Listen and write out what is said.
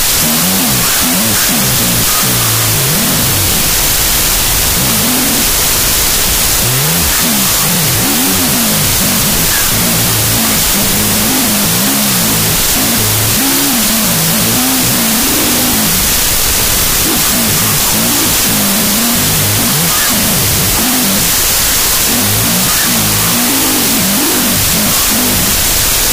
(no speech)